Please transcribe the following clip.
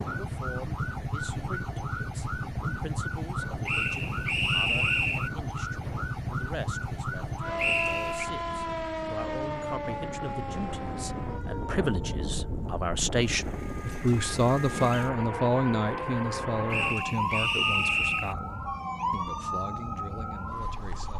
the form of his superintendence, principles of religion, honor, and industry, and the rest was left to ourselves, to our own comprehension of the duties and privileges of our station. If Bruce saw the fire on the following night, he and his followers were to embark at once for Scotland. But flogging, drilling, and military